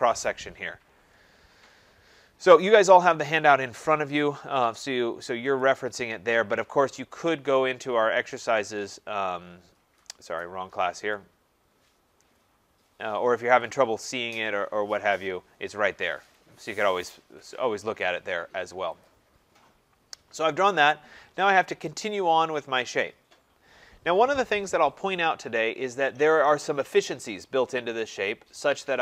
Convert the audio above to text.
cross-section here. So you guys all have the handout in front of you, so you're referencing it there. But of course, you could go into our exercises. Sorry, wrong class here. Or if you're having trouble seeing it or what have you, it's right there. So you could always look at it there as well. So I've drawn that. Now I have to continue on with my shape. Now one of the things that I'll point out today is that there are some efficiencies built into this shape such that